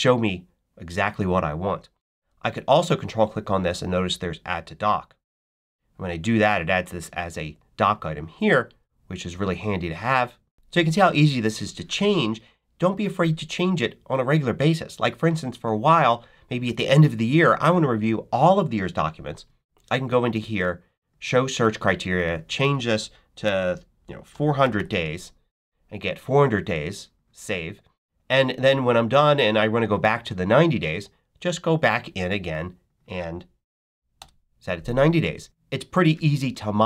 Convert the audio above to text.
show me exactly what I want. I could also Control click on this and notice there's Add to Dock. When I do that, it adds this as a dock item here, which is really handy to have. So you can see how easy this is to change. Don't be afraid to change it on a regular basis. Like for instance, for a while, maybe at the end of the year, I want to review all of the year's documents. I can go into here, Show Search Criteria, change this to 400 days and get 400 days, save. And then when I'm done and I want to go back to the 90 days, just go back in again and set it to 90 days. It's pretty easy to